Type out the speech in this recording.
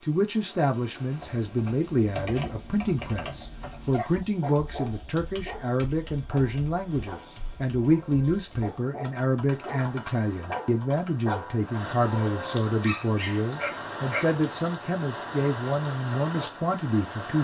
to which establishments has been lately added a printing press for printing books in the Turkish, Arabic, and Persian languages, and a weekly newspaper in Arabic and Italian. The advantages of taking carbonated soda before meals had said that some chemists gave one an enormous quantity for 2